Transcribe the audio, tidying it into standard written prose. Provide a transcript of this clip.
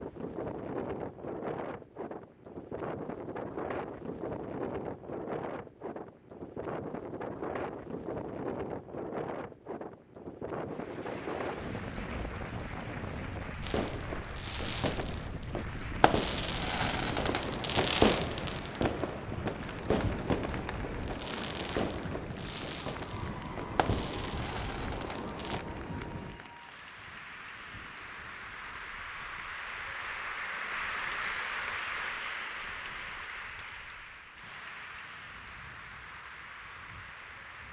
(no speech)